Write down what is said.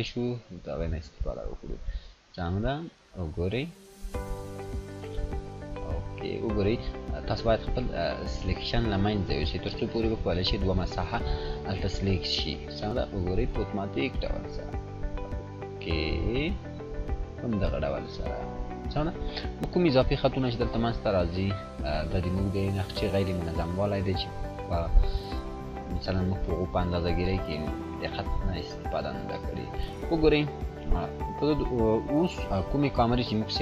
isu utawa nek separa ukure 장랑 오거리 ओके ओगरी تصبح قبل سelection لما ينزل شيء ترتب بوري بقبل شيء دوا مساحة التسليك شيء سامدا اوگری اوتوماتيك داول سا اوكي هم دغه داول سا سامدا کوم اضافي خطونه چې دلته مانسته راځي د دې موږ د نقشې غیر منظم والای دی چې مثلا موږ په اندازه‌ګیری کې دقت نه استفاده نه کړی اوګورئ اوس کومې کامرې چې موږ